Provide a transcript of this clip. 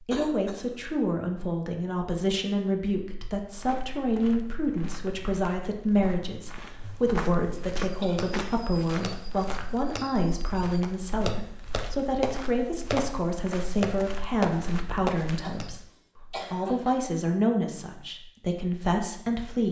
it awaits a truer unfolding in opposition and rebuke to that subterranean prudence which presides at marriages, with words that take hold of the upper world, whilst one eye is prowling in the cellar, so that its gravest discourse has a savour of hams and powdering tubs. All the vices are known as such, they confess and flee.